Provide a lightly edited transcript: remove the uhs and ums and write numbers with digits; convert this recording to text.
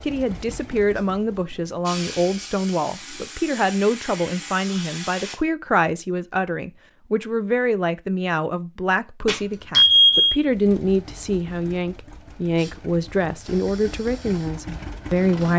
Kitty had disappeared among the bushes along the old stone wall, but Peter had no trouble in finding him by the queer cries he was uttering, which were very like the meow of Black Pussy the cat. But Peter didn't need to see how Yank was dressed in order to recognize him. Very wide